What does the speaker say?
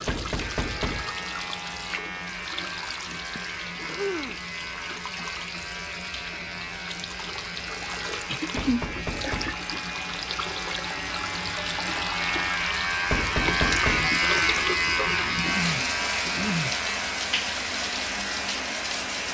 (no speech)